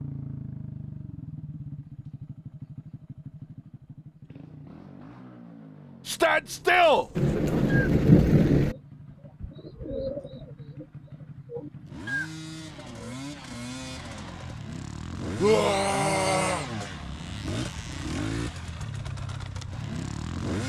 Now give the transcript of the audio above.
Stand still!